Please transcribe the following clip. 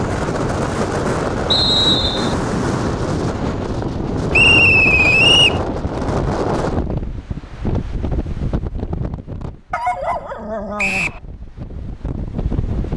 (no speech)